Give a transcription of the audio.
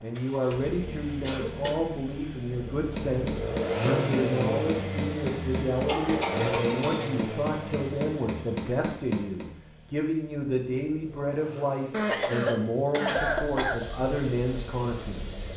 and you are ready to renounce all belief in your good sense and to acknowledge human fidelity that the one you thought till then was the best in you, giving you the daily bread of life and the moral support of other men's conscience.